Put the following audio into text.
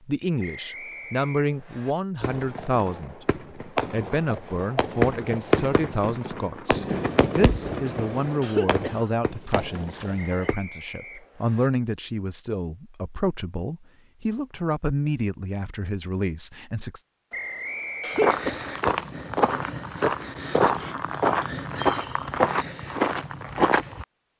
The English, numbering 100,000, at Bannockburn fought against 30,000 Scots. This is the one reward held out to Prussians during their apprenticeship. On learning that she was still approachable, he looked her up immediately after his release and succeeded.